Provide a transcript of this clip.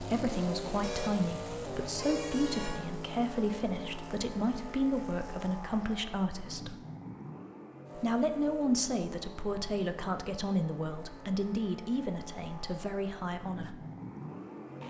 Everything was quite tiny, but so beautifully and carefully finished that it might have been the work of an accomplished artist. Now let no one say that a poor tailor can't get on in the world, and indeed even attain to very high honour.